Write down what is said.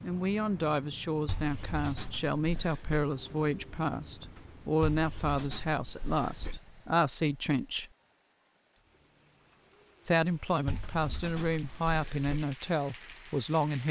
And we on divers shores now cast shall meet our perilous voyage past, all in our Father's house at last. R.C. Trench. Without employment, passed in a room high up in an hotel, was long and